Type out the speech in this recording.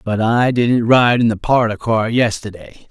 But I didn't ride in the parlor car yesterday.